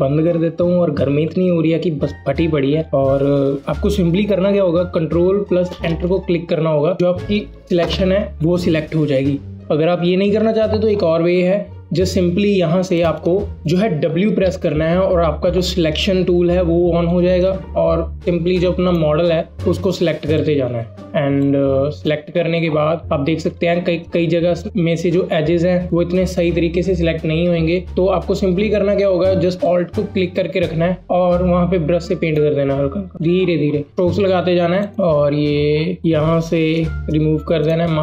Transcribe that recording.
बंद कर देता हूँ और गर्मी इतनी हो रही है कि बस फटी पड़ी है। और आपको सिंपली करना क्या होगा, कंट्रोल प्लस एंटर को क्लिक करना होगा, जो आपकी सिलेक्शन है वो सिलेक्ट हो जाएगी। अगर आप ये नहीं करना चाहते तो एक और वे है, जो सिंपली यहाँ से आपको जो है W प्रेस करना है और आपका जो सिलेक्शन टूल है वो ऑन हो जाएगा और सिंपली जो अपना मॉडल है उसको सिलेक्ट करते जाना है। एंड सिलेक्ट करने के बाद आप देख सकते हैं कई जगह में से जो एजेस हैं वो इतने सही तरीके से सिलेक्ट नहीं होंगे, तो आपको सिंपली करना क्या होगा, जस्ट ऑल्ट को क्लिक करके रखना है और वहाँ पे ब्रश से पेंट कर देना है, हल्का धीरे धीरे स्ट्रोक्स लगाते जाना है और ये यहाँ से रिमूव कर देना है।